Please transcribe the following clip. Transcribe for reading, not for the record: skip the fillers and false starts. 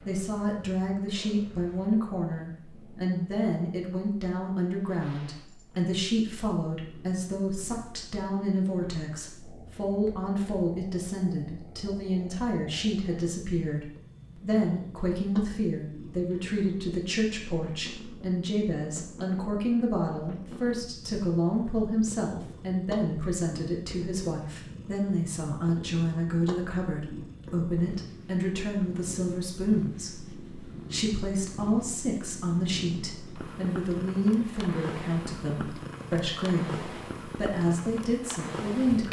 They saw it drag the sheet by one corner, and then it went down underground, and the sheet followed as though sucked down in a vortex. Fold on fold it descended, till the entire sheet had disappeared. Then, quaking with fear, they retreated to the church porch, and Jabez, uncorking the bottle, first took a long pull himself, and then presented it to his wife. Then they saw Aunt Joanna go to the cupboard, open it, and return with the silver spoons. She placed all 6 on the sheet, and with a lean finger counted them, fresh grain. But as they did so, the wind